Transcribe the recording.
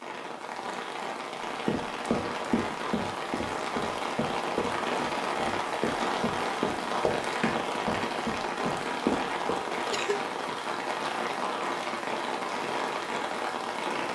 (no speech)